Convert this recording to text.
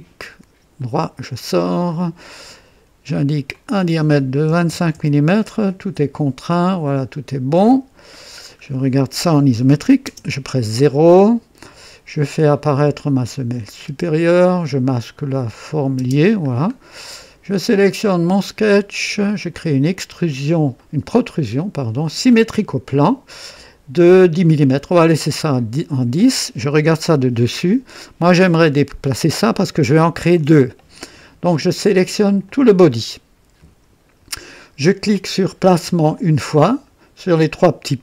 droit, je sors, j'indique un diamètre de 25 mm, tout est contraint, voilà, tout est bon. Je regarde ça en isométrique, je presse 0, je fais apparaître ma semelle supérieure, je masque la forme liée, voilà. Je sélectionne mon sketch, je crée une protrusion, symétrique au plan de 10 mm. On va laisser ça en 10, je regarde ça de dessus. Moi j'aimerais déplacer ça parce que je vais en créer 2. Donc je sélectionne tout le body. Je clique sur placement une fois, sur les 3 petits